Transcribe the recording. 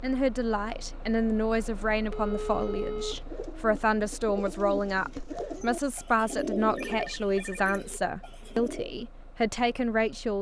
in her delight and in the noise of rain upon the foliage, for a thunderstorm was rolling up, Mrs. Sparsit did not catch Louise's answer. Guilty had taken Rachel